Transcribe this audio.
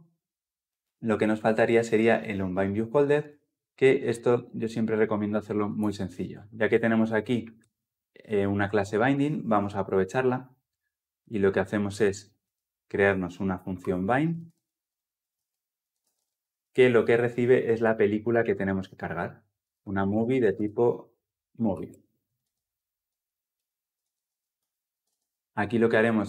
lo que nos faltaría sería el Unbind ViewFolder, que esto yo siempre recomiendo hacerlo muy sencillo. Ya que tenemos aquí una clase Binding, vamos a aprovecharla y lo que hacemos es crearnos una función Bind, que lo que recibe es la película que tenemos que cargar, una movie de tipo movie. Aquí lo que haremos